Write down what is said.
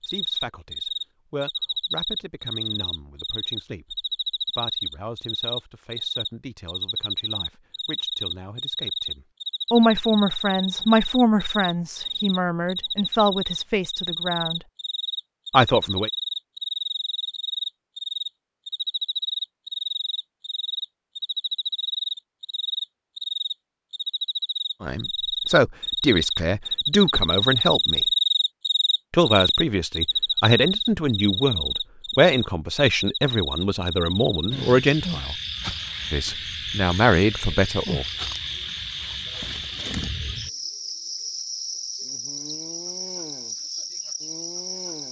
Steve's faculties were rapidly becoming numb with approaching sleep, but he roused himself to face certain details of the country life, which till now had escaped him. "Oh, my former friends," he murmured, and fell with his face to the ground. "I thought from the way..." So, dearest Claire, do come over and help me." 12 hours previously, I had entered into a new world, where in conversation everyone was either a Mormon or a Gentile. This, now married for better or...